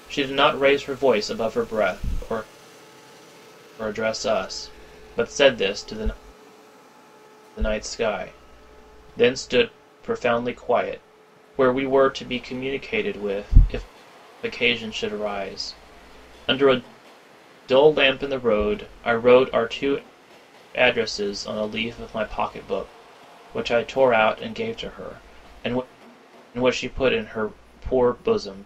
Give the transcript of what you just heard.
She did not raise her voice above her breath, or address us, but said this to the night sky, then stood profoundly quiet, where we were to be communicated with, if occasion should arise. Under a dull lamp in the road, I wrote our 2 addresses on a leaf of my pocket-book, which I tore out and gave to her, and which she put in her poor bosom.